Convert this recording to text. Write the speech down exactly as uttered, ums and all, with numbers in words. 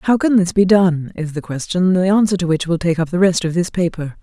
How can this be done, is the question, the answer to which will take up the rest of this paper.